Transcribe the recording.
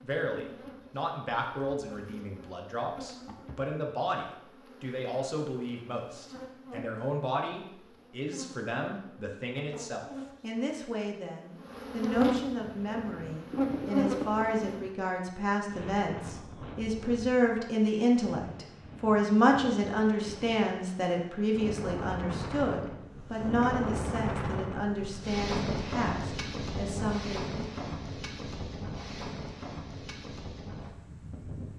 Verily, not in backworlds and redeeming blood drops, but in the body do they also believe most, and their own body is for them the thing in itself. In this way, then, the notion of memory, in as far as it regards past events, is preserved in the intellect, for as much as it understands that it previously understood, but not in the sense that it understands the past as something